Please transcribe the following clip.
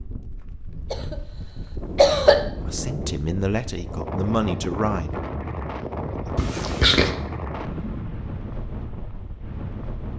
I sent him in the letter he got the money to write.